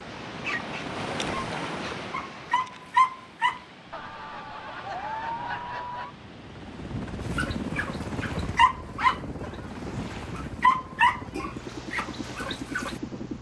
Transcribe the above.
(no speech)